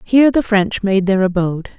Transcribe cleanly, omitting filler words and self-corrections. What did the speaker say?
Here the French made their abode.